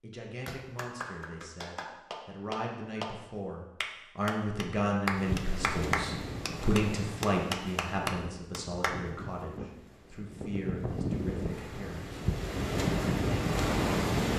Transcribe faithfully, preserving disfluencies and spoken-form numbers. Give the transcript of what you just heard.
A gigantic monster, they said, had arrived the night before, armed with a gun and many pistols, putting to flight the inhabitants of the solitary cottage through fear of his terrific appearance.